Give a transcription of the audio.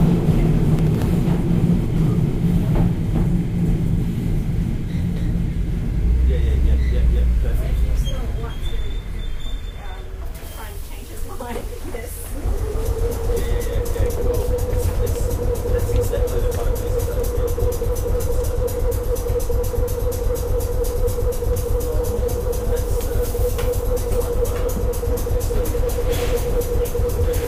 (no speech)